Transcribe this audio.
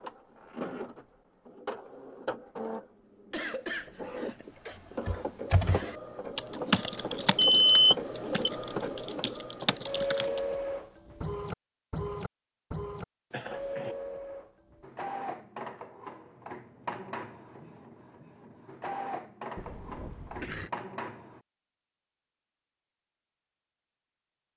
(no speech)